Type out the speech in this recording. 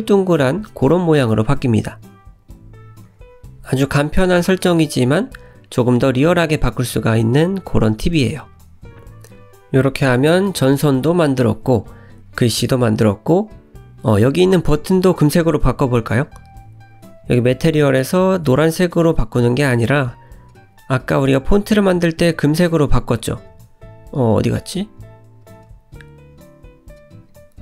동글동글한 그런 모양으로 바뀝니다. 아주 간편한 설정이지만 조금 더 리얼하게 바꿀 수가 있는 그런 팁이에요. 이렇게 하면 전선도 만들었고 글씨도 만들었고 여기 있는 버튼도 금색으로 바꿔볼까요? 여기 매테리얼에서 노란색으로 바꾸는 게 아니라 아까 우리가 폰트를 만들 때 금색으로 바꿨죠. 어디 갔지?